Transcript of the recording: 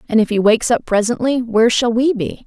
And if he wakes up presently, where shall we be?